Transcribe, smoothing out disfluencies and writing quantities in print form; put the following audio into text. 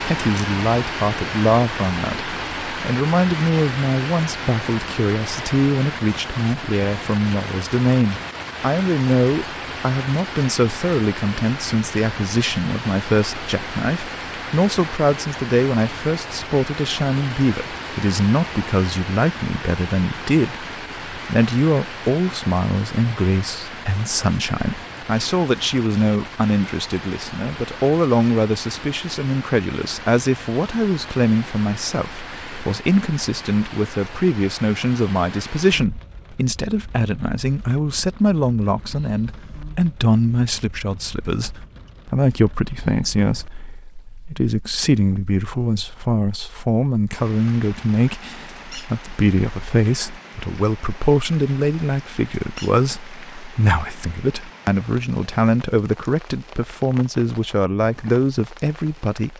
Ecky's light-hearted laugh rang out, and reminded me of my once baffled curiosity when it reached my ear from Nora's domain. I only know I have not been so thoroughly content since the acquisition of my first jackknife, nor so proud since the day when I first sported a shining beaver. It is not because you like me better than you did, that you are all smiles and grace and sunshine. I saw that she was no uninterested listener, but all along rather suspicious and incredulous, as if what I was claiming for myself was inconsistent with her previous notions of my disposition. Instead of agonizing, I will set my long locks on end and don my slipshod slippers. I like your pretty face, yes. It is exceedingly beautiful as far as form and colouring go to make. Not the beauty of a face, but a well-proportioned and ladylike figure it was. Now I think of it, an original talent over the corrected performances which are like those of everybody